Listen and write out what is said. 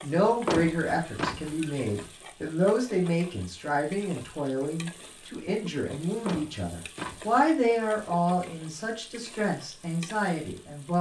No greater efforts can be made than those they make in striving and toiling to injure and wound each other. Why they are all in such distress, anxiety, and